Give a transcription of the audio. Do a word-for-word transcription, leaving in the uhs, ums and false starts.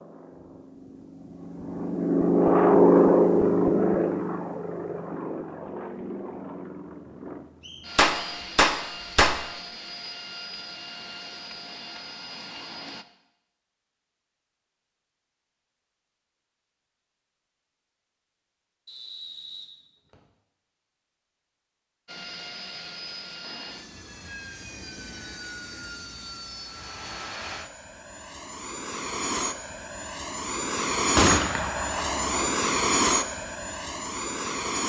(no speech)